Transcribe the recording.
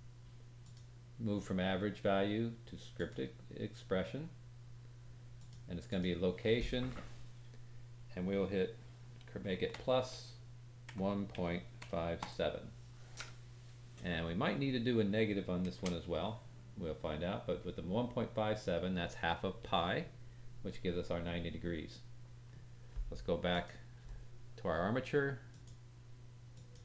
move from average value to script expression, and it's going to be location, and we'll make it plus 1.57. And we might need to do a negative on this one as well. We'll find out, but with the 1.57, that's half of pi, which gives us our 90 degrees. Let's go back to our armature.